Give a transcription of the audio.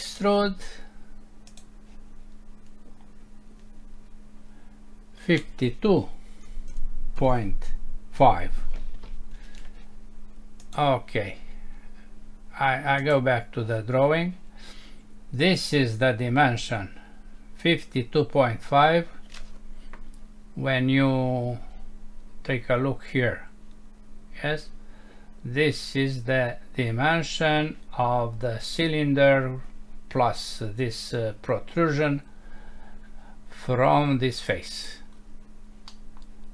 Strode 52.5. Okay, I go back to the drawing. This is the dimension 52.5. when you take a look here, yes, this is the dimension of the cylinder plus this protrusion from this face.